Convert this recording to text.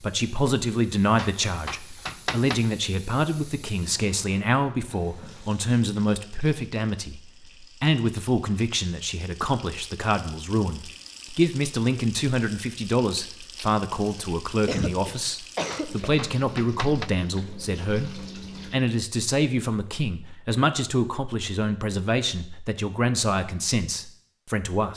but she positively denied the charge, alleging that she had parted with the king scarcely an hour before on terms of the most perfect amity, and with the full conviction that she had accomplished the cardinal's ruin. "Give Mr. Lincoln $250, father called to a clerk in the office. "The pledge cannot be recalled, damsel," said Herne, "and it is to save you from the king, as much as to accomplish his own preservation, that your grandsire consents. Friend to us."